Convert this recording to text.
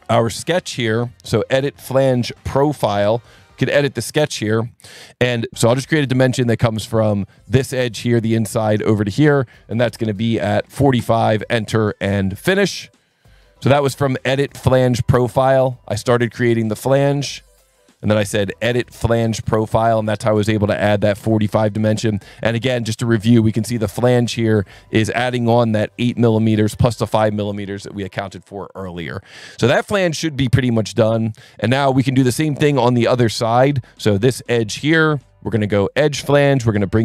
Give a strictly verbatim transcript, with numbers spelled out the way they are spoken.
our sketch here. So edit flange profile. Can edit the sketch here. And so I'll just create a dimension that comes from this edge here, the inside over to here. And that's going to be at forty-five, enter and finish. So that was from edit flange profile. I started creating the flange and then I said edit flange profile. And that's how I was able to add that forty-five dimension. And again, just to review, we can see the flange here is adding on that eight millimeters plus the five millimeters that we accounted for earlier. So that flange should be pretty much done. And now we can do the same thing on the other side. So this edge here, we're going to go edge flange. We're going to bring